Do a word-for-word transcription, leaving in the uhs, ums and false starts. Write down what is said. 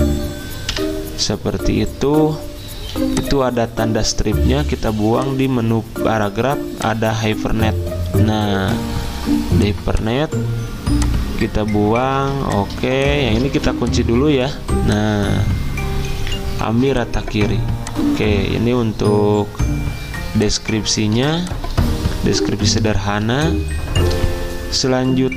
seperti itu. Itu ada tanda stripnya, kita buang di menu paragraf, ada hypernet. Nah, di hypernet kita buang. Oke, yang ini kita kunci dulu ya. Nah, ambil rata kiri. Oke, ini untuk deskripsinya, deskripsi sederhana. Selanjutnya